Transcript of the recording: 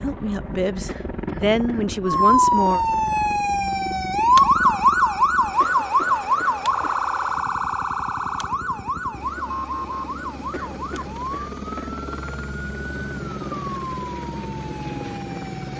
Help me up, Bibbs. Then, when she was once more...